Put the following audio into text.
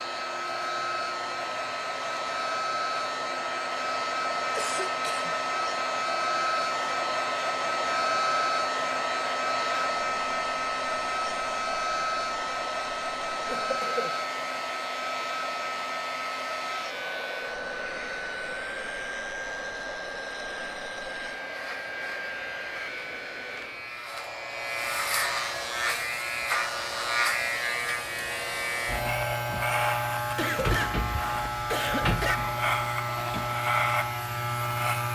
(no speech)